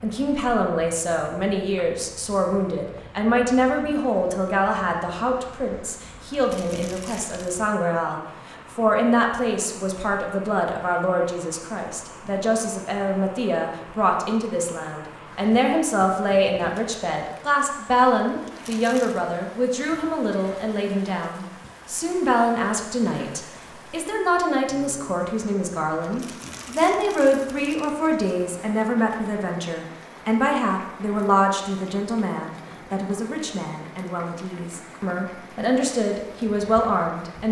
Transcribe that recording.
And King Pellam lay so many years, sore wounded, and might never be whole till Galahad the haut prince healed him in request of the Sangreal. For in that place was part of the blood of our Lord Jesus Christ, that Joseph of Arimathea brought into this land. And there himself lay in that rich bed. Last Balin, the younger brother, withdrew him a little and laid him down. Soon Balin asked a knight, "Is there not a knight in this court whose name is Garlon?" Then they rode 3 or 4 days and never met with adventure. And by hap they were lodged with a gentle man, that was a rich man and well at ease, that understood he was well armed, and